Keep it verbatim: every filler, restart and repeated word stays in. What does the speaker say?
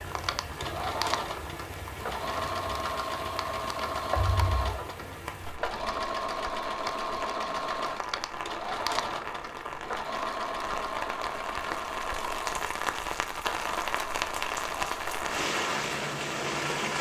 (no speech)